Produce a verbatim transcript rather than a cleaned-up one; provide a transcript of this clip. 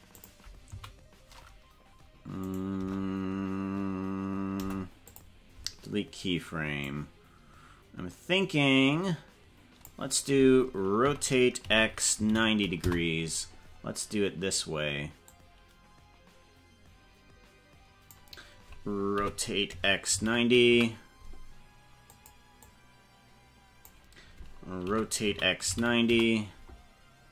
Um, delete keyframe. I'm thinking, let's do rotate X ninety degrees. Let's do it this way. Rotate X ninety. Rotate X ninety.